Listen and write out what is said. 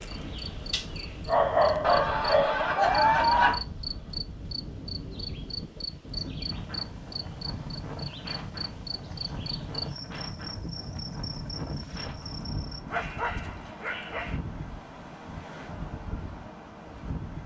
(no speech)